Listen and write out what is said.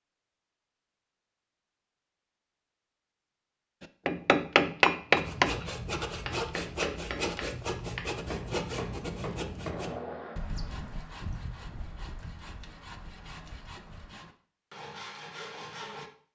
(no speech)